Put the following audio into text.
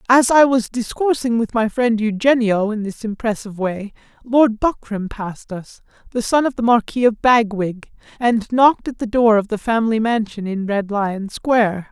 As I was discoursing with my friend Eugenio in this impressive way, Lord Buckram passed us, the son of the Marquis of Bagwig, and knocked at the door of the family mansion in Red Lion Square.